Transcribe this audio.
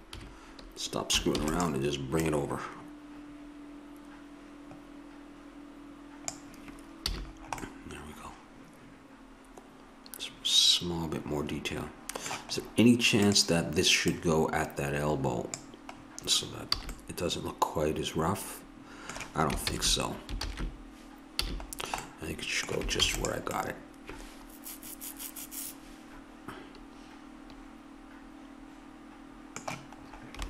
Stop screwing around and just bring it over. There we go. Just a small bit more detail. Is there any chance that this should go at that elbow so that it doesn't look quite as rough? I don't think so. I think it should go just where I got it.